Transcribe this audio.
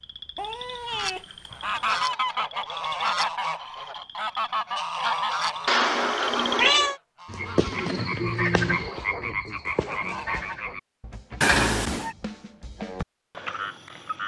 (no speech)